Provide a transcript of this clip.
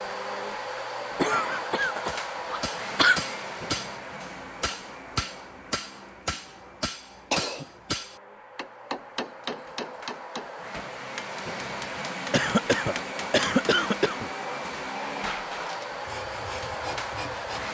(no speech)